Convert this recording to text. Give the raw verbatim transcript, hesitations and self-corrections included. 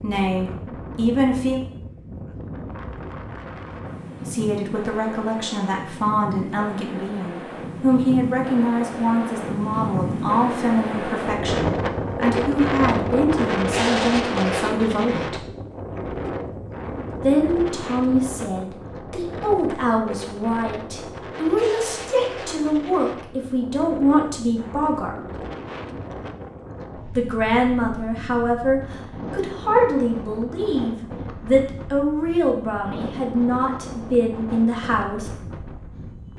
Nay, even if he... Seated with the recollection of that fond and elegant being, whom he had recognized once as the model of all feminine perfection, and who had been to him so gentle and so devoted. Then Tommy said, "The old owl was right, and we must stick to the work if we don't want to be boggart." The grandmother, however, could hardly believe that a real brownie had not been in the house.